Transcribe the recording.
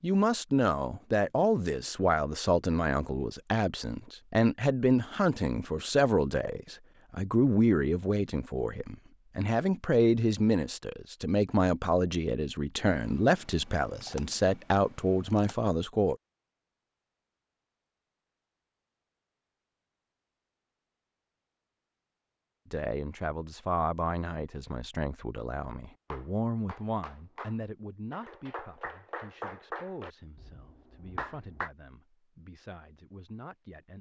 You must know that all this while the Sultan my uncle was absent, and had been hunting for several days, I grew weary of waiting for him, and having prayed his ministers to make my apology at his return, left his palace and set out towards my father's court. Day and travelled as far by night as my strength would allow me, warm with wine, and that it would not be proper he should expose himself to be affronted by them. Besides, it was not yet an